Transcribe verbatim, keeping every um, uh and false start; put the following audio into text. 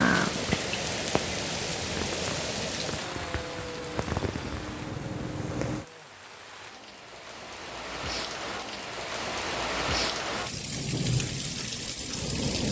(no speech)